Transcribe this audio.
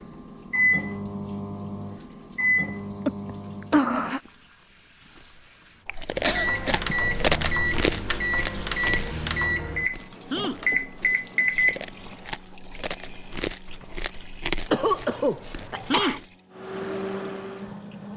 (no speech)